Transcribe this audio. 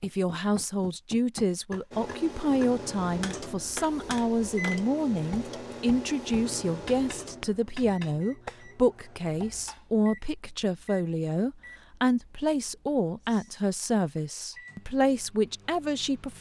If your household duties will occupy your time for some hours in the morning, introduce your guest to the piano, bookcase or picture folio and place all at her service. Place whichever she prefers.